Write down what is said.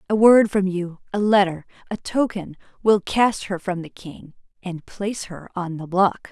A word from you, a letter, a token, will cast her from the king and place her on the block.